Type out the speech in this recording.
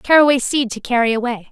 caraway seed to carry away.